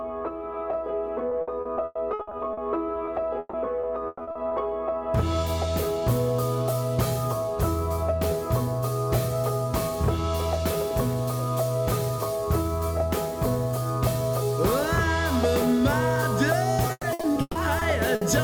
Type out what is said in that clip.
(no speech)